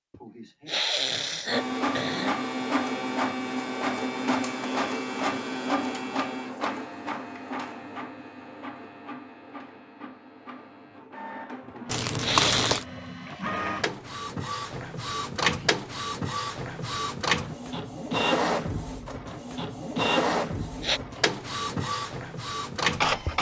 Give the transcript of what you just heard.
pull his head.